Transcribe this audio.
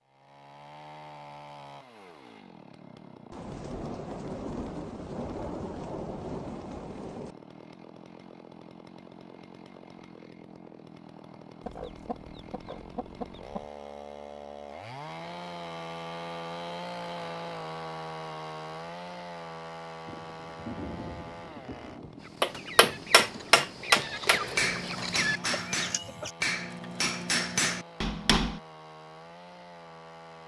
(no speech)